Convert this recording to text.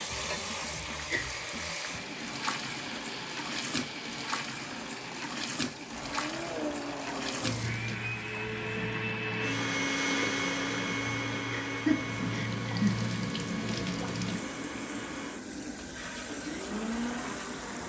(no speech)